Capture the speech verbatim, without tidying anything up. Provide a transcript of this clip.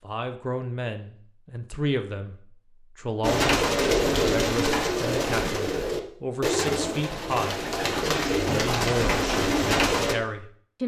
five grown men, and three of them, Trelawney, Frederick, and the captain, over six feet high, and more than she could carry.